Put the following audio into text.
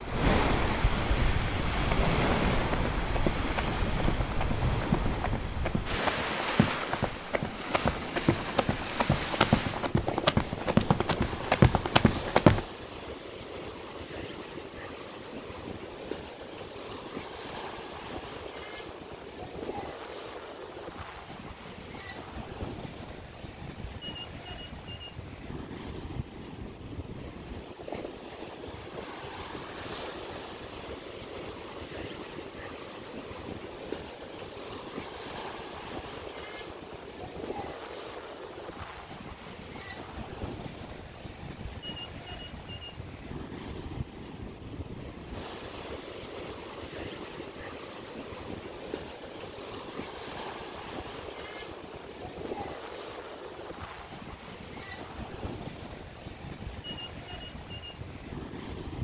(no speech)